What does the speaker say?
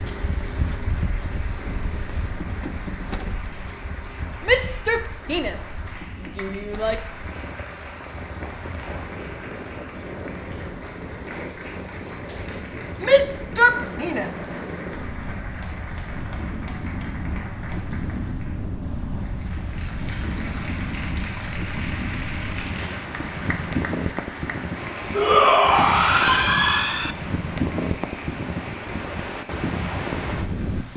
Mr. Penis, do you like... Mr. Penis.